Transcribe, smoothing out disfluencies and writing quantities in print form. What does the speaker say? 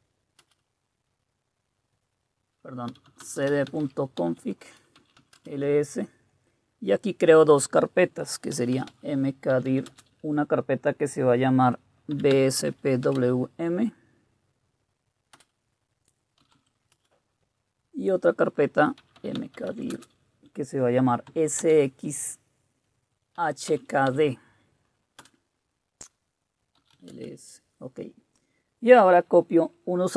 cd.config ls, y aquí creo dos carpetas que sería mkdir, una carpeta que se va a llamar bspwm y otra carpeta mkdir que se va a llamar sxhkd ls. Ok, y ahora copio unos